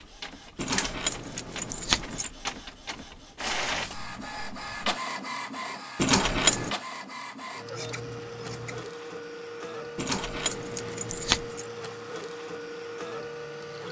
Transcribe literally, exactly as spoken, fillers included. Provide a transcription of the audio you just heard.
(no speech)